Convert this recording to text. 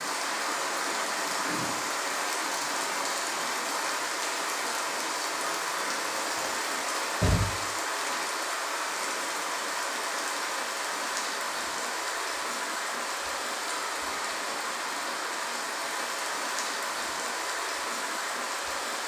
(no speech)